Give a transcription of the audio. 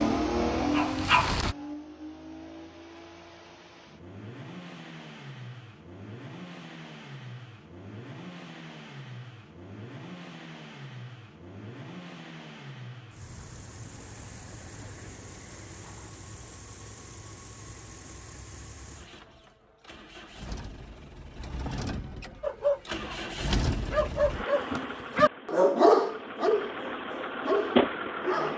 (no speech)